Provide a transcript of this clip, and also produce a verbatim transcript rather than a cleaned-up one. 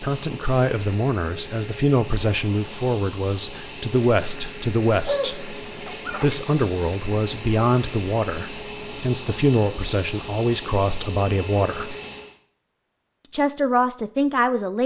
The constant cry of the mourners, as the funeral procession moved forward, was, "To the west! To the west!" This underworld was beyond the water, hence the funeral procession always crossed a body of water. Chester Ross to think I was a